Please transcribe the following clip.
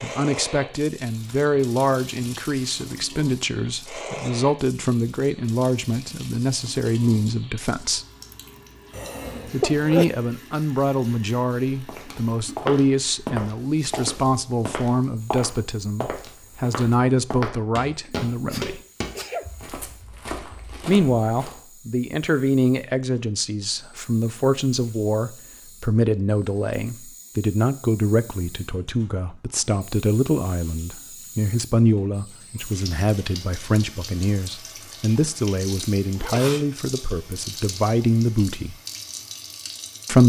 unexpected and very large increase of expenditures that resulted from the great enlargement of the necessary means of defense. The tyranny of an unbridled majority, the most odious and the least responsible form of despotism, has denied us both the right and the remedy. Meanwhile, the intervening exigencies from the fortunes of war permitted no delay. They did not go directly to Tortuga, but stopped at a little island near Hispaniola, which was inhabited by French buccaneers, and this delay was made entirely for the purpose of dividing the booty. From